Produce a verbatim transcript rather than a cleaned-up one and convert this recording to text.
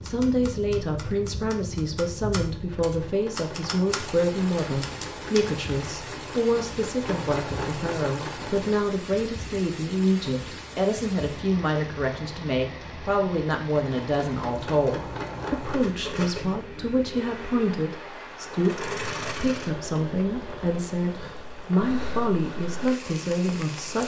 Some days later Prince Ramesses was summoned before the face of his most worthy model, Nikotris, who was the second wife of the pharaoh, but now the greatest lady in Egypt. Edison had a few minor corrections to make, probably not more than a dozen all told. Approached the spot to which he had pointed, stooped, picked up something, and said, "My folly is not deserving of such